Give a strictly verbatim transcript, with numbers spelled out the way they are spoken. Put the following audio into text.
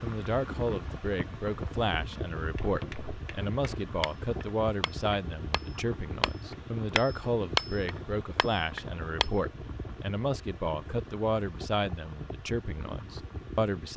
From the dark hull of the brig broke a flash and a report, and a musket ball cut the water beside them with a chirping noise. From the dark hull of the brig broke a flash and a report, and a musket ball cut the water beside them with a chirping noise. Water beside